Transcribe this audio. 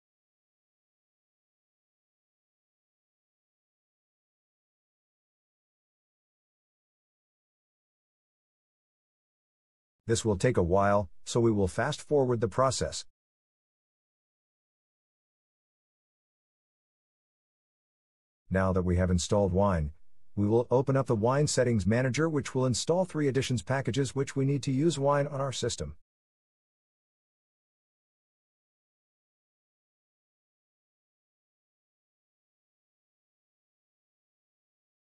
This will take a while, so we will fast forward the process. Now that we have installed Wine, we will open up the Wine Settings Manager, which will install 3 Editions packages which we need to use Wine on our system.